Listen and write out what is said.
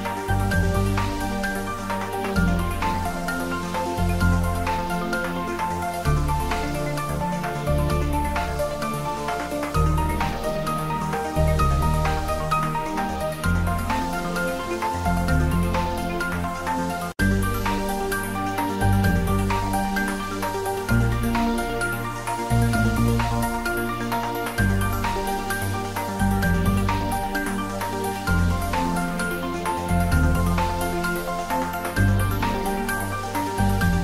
(no speech)